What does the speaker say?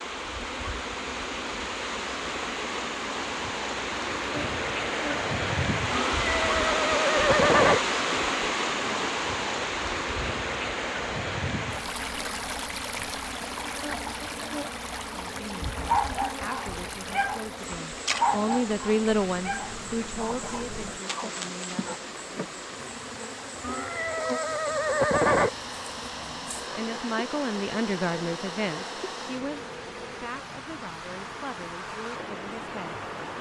Only the 3 little ones, who told the adventures of Amina. And as Michael and the undergardeners advanced, he went back of the daughter and cleverly threw it over his head.